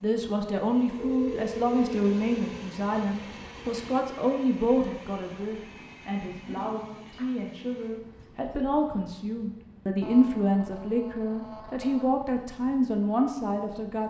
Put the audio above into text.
This was their only food as long as they remained on Goose Island, for Scott's only boat had got adrift, and his flour, tea, and sugar had been all consumed. Under the influence of liquor, that he walked at times on one side of the gut